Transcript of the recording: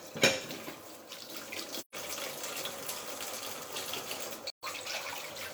(no speech)